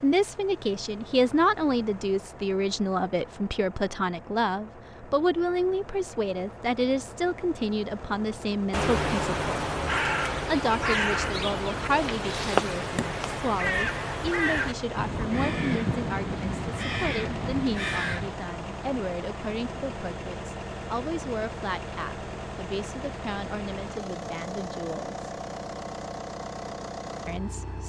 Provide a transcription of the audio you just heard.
In this vindication, he has not only deduced the original of it from pure platonic love, but would willingly persuade us that it is still continued upon the same mental principle, a doctrine which the world will hardly be credulous enough to swallow, even though he should offer more convincing arguments to support it than he has already done. Edward, according to the portraits, always wore a flat cap, the base of the crown ornamented with bands of jewels.